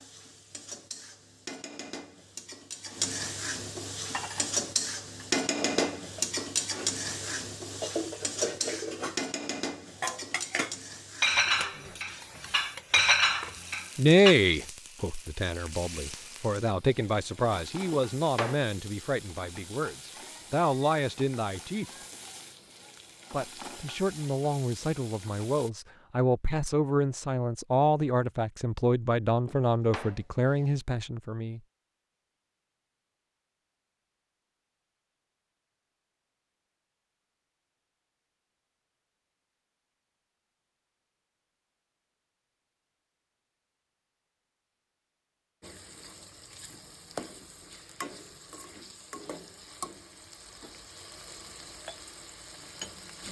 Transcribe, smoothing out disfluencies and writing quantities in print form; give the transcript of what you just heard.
"Nay," quoth the tanner baldly, for thou taken by surprise, he was not a man to be frightened by big words. "Thou liest in thy teeth." "But to shorten the long recital of my woes, I will pass over in silence all the artifacts employed by Don Fernando for declaring his passion for me.